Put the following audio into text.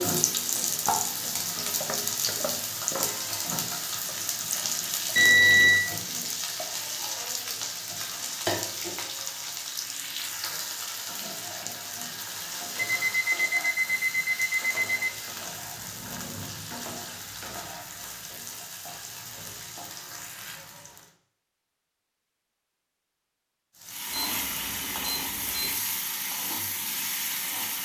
(no speech)